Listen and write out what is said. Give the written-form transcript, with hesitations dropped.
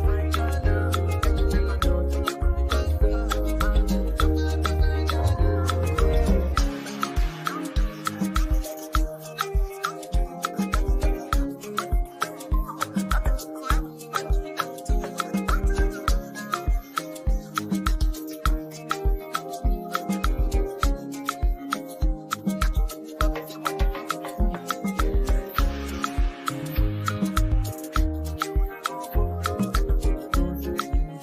(no speech)